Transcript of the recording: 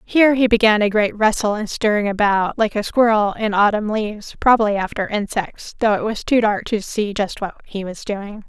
Here he began a great wrestle and stirring about, like a squirrel in autumn leaves, probably after insects, though it was too dark to see just what he was doing.